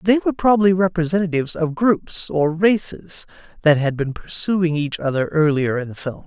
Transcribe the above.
They were probably representatives of groups or races that had been pursuing each other earlier in the film.